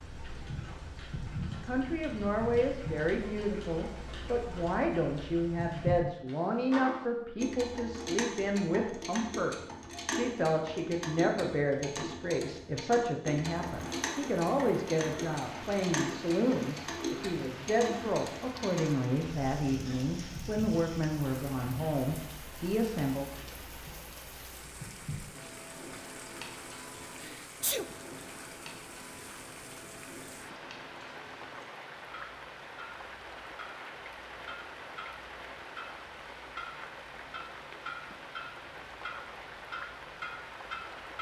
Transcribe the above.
The country of Norway is very beautiful, but why don't you have beds long enough for people to sleep in with comfort? She felt she could never bear the disgrace if such a thing happened. He could always get a job playing in saloons if he was dead broke. Accordingly, that evening, when the workmen were gone home, he assembled